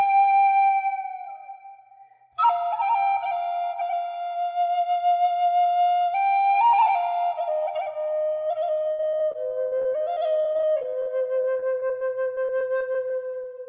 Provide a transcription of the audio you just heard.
(no speech)